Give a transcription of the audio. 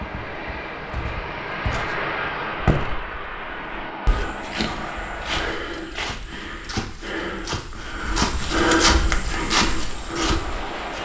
(no speech)